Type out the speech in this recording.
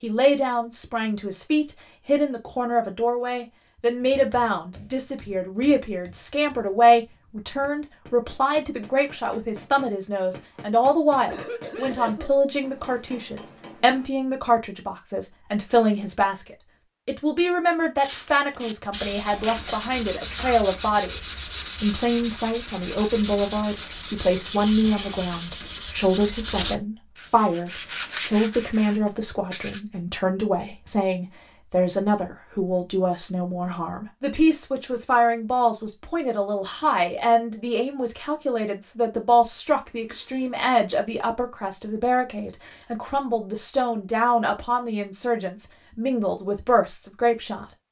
He lay down, sprang to his feet, hid in the corner of a doorway, then made a bound, disappeared, reappeared, scampered away, returned, replied to the grapeshot with his thumb at his nose, and all the while went on pillaging the cartouches, emptying the cartridge boxes, and filling his basket. It will be remembered that Spanico's company had left behind it a trail of bodies. In plain sight on the open boulevard, he placed one knee on the ground, shouldered his weapon, fired, killed the commander of the squadron, and turned away, saying, "There's another who will do us no more harm." The piece which was firing balls was pointed a little high, and the aim was calculated so that the ball struck the extreme edge of the upper crest of the barricade, and crumbled the stone down upon the insurgents, mingled with bursts of grapeshot.